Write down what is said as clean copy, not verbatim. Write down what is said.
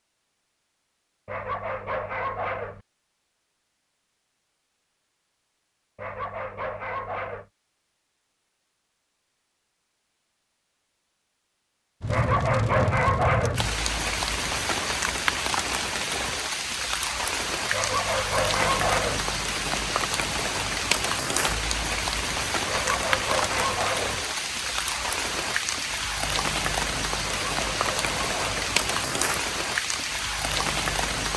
(no speech)